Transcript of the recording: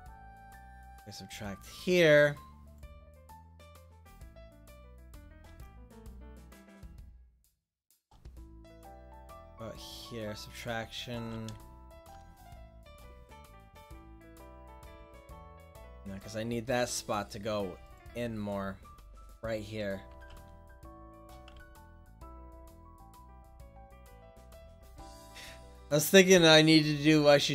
I subtract here. Here, subtraction. No, because I need that spot to go in more. Right here. I was thinking I should